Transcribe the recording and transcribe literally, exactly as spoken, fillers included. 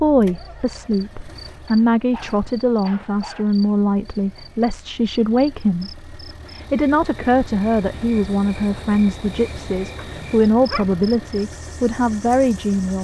boy asleep, and Maggie trotted along faster and more lightly, lest she should wake him. It did not occur to her that he was one of her friends the gypsies, who in all probability would have very genial